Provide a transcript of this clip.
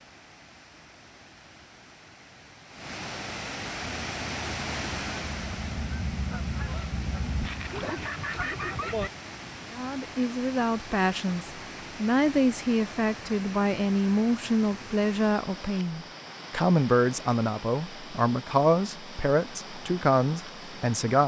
God is without passions, neither is he affected by any emotion of pleasure or pain. Common birds on the Napo are macaws, parrots, toucans, and sagars.